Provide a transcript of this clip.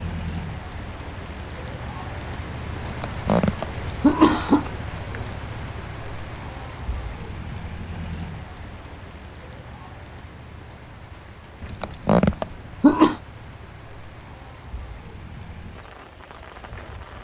(no speech)